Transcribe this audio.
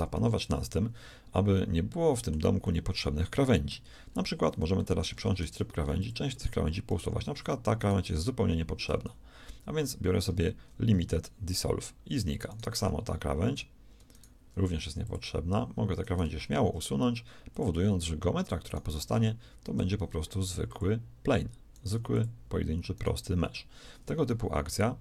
zapanować nad tym, aby nie było w tym domku niepotrzebnych krawędzi. Na przykład możemy teraz się przełączyć w tryb krawędzi, część z tych krawędzi pousuwać. Na przykład ta krawędź jest zupełnie niepotrzebna. A więc biorę sobie Limited Dissolve i znika. Tak samo ta krawędź również jest niepotrzebna. Mogę tę krawędź śmiało usunąć, powodując, że geometria, która pozostanie, to będzie po prostu zwykły plane. Zwykły, pojedynczy, prosty mesh. Tego typu akcja